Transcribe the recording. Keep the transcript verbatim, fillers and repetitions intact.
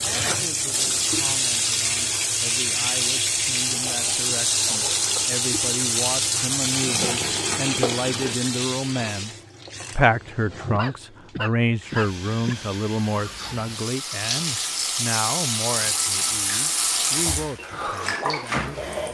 Every eye was turned in that direction. Everybody watched and maneuvered and delighted in the romance. Packed her trunks, arranged her rooms a little more snugly, and now, more at her ease, we both